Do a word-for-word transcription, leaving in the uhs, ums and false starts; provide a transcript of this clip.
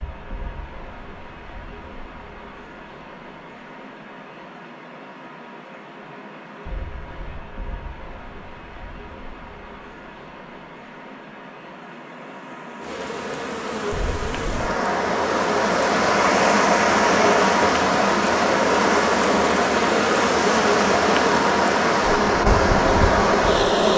(no speech)